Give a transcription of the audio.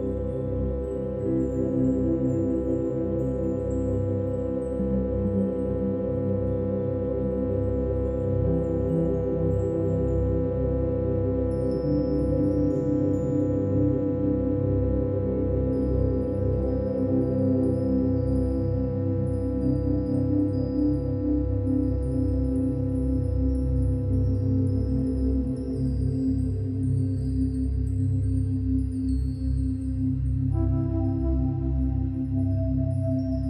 (no speech)